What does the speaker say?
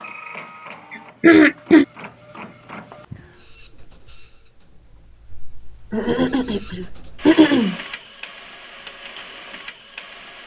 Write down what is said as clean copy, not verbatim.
(no speech)